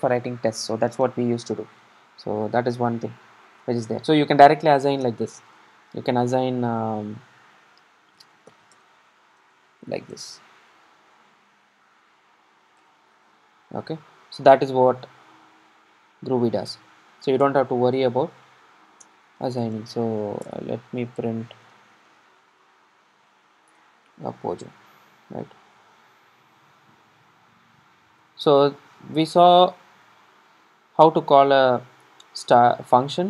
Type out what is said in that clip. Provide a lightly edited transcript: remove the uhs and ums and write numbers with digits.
for writing tests. So that's what we used to do. So that is one thing which is there. So you can directly assign like this. You can assign like this. Okay, so that is what Groovy does. So you don't have to worry about assigning. So let me print a Pojo, right? So we saw how to call a function